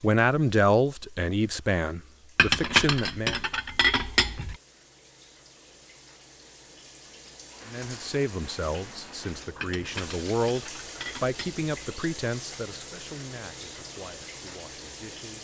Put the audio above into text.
When Adam delved and Eve span, the fiction that men had saved themselves since the creation of the world by keeping up the pretense that a special knack is required for washing dishes,